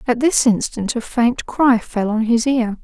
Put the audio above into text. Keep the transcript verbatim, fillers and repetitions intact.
At this instant a faint cry fell on his ear.